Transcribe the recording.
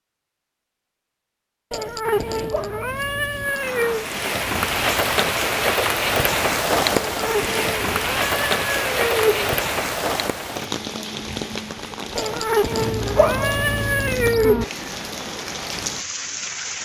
(no speech)